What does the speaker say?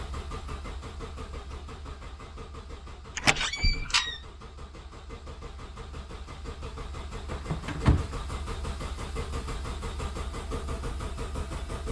(no speech)